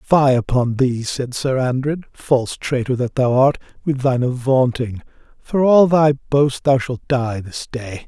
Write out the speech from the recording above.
"Fie upon thee," said Sir Andred, "false traitor that thou art, with thine vaunting. For all thy boast thou shalt die this day."